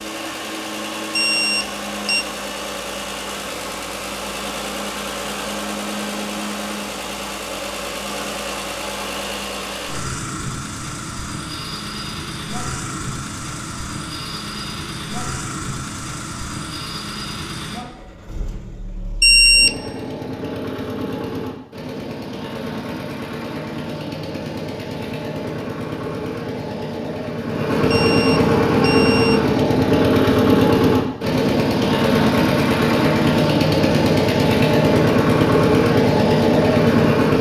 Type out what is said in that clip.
(no speech)